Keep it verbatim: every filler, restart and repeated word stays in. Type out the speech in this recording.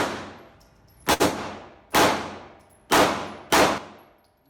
(no speech)